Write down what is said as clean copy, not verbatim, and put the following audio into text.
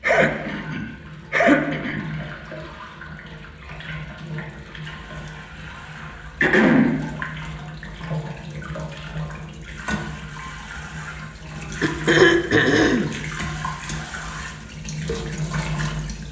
(no speech)